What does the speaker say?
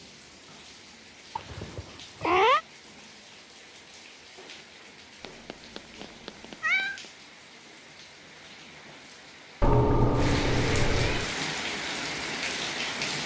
(no speech)